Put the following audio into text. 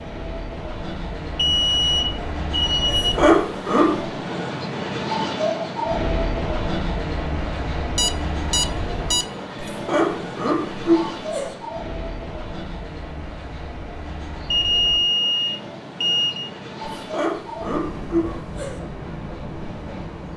(no speech)